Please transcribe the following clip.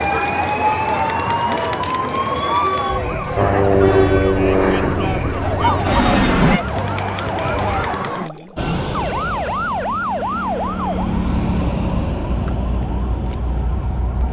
(no speech)